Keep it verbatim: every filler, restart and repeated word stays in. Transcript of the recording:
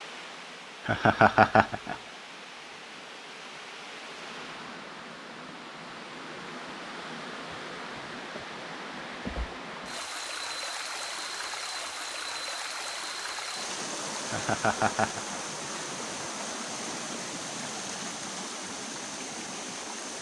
(no speech)